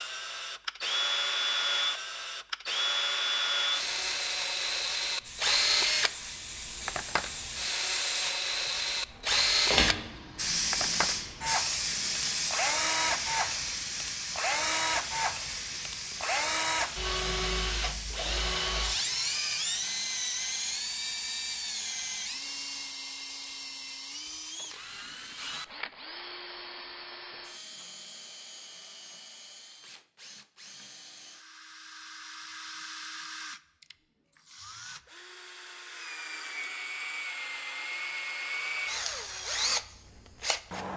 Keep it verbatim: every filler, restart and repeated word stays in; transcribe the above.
(no speech)